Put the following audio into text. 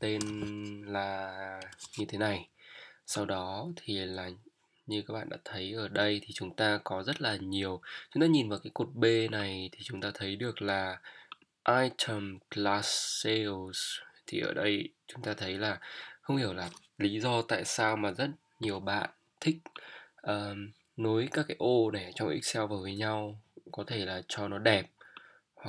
tên là như thế này. Sau đó thì là như các bạn đã thấy ở đây thì chúng ta có rất là nhiều. Chúng ta nhìn vào cái cột B này thì chúng ta thấy được là item class sales. Thì ở đây chúng ta thấy là không hiểu là lý do tại sao mà rất nhiều bạn thích nối các cái ô này trong Excel vào với nhau, có thể là cho nó đẹp